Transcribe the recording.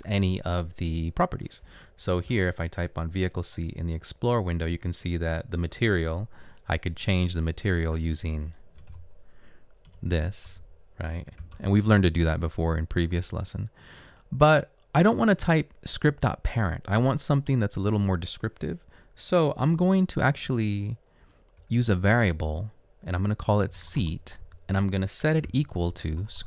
any of the properties. So here, if I type on vehicle seat in the Explorer window, you can see that the material, I could change the material using this, right? And we've learned to do that before in previous lesson. But I don't want to type script.parent. I want something that's a little more descriptive. So I'm going to actually use a variable, and I'm going to call it seat, and I'm going to set it equal to